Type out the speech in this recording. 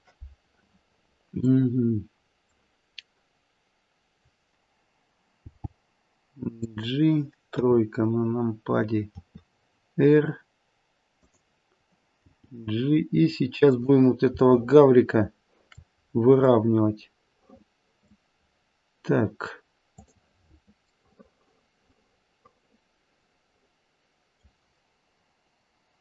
G, тройка на нампаде R, G. И сейчас будем вот этого гаврика выравнивать. Так.